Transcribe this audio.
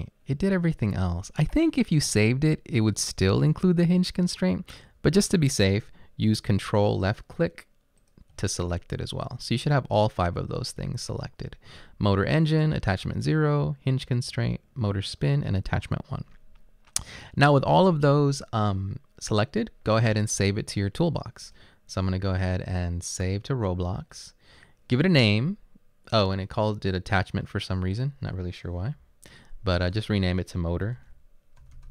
It did everything else. I think if you saved it, it would still include the hinge constraint, but just to be safe, use Control left click to select it as well. So you should have all 5 of those things selected. Motor engine, attachment 0, hinge constraint, motor spin, and attachment 1. Now with all of those selected, go ahead and save it to your toolbox. So I'm going to go ahead and save to Roblox, give it a name. Oh, and it called it attachment for some reason. Not really sure why, but just rename it to motor.